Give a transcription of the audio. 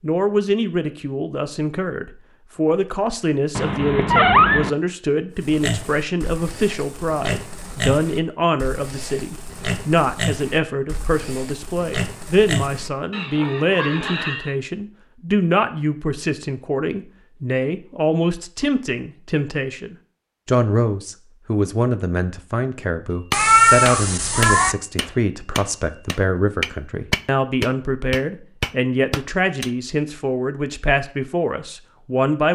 nor was any ridicule thus incurred, for the costliness of the entertainment was understood to be an expression of official pride, done in honor of the city, not as an effort of personal display. Then, my son, being led into temptation, do not you persist in courting, nay, almost tempting temptation. John Rose, who was one of the men to find caribou, set out in the spring of '63 to prospect the Bear River country. Now be unprepared, and yet the tragedies henceforward which passed before us, one by